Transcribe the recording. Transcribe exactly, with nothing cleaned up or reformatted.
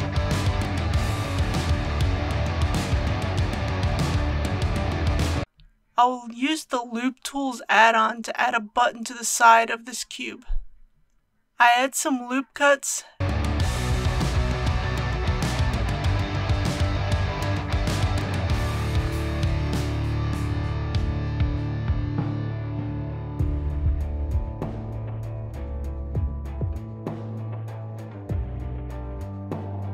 I'll use the Loop Tools add-on to add a button to the side of this cube. I add some loop cuts